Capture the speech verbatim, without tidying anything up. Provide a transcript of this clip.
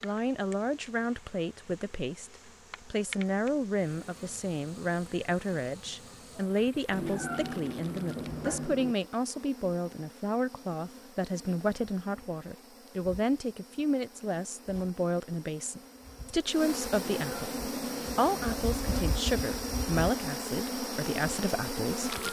Line a large round plate with the paste, place a narrow rim of the same round the outer edge, and lay the apples thickly in the middle. This pudding may also be boiled in a flour cloth that has been wetted in hot water. It will then take a few minutes less than when boiled in a basin. Constituents of the apple. All apples contain sugar, malic acid, or the acid of apples,